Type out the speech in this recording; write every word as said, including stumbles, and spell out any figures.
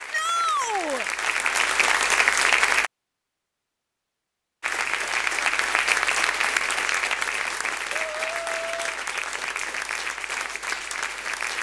No!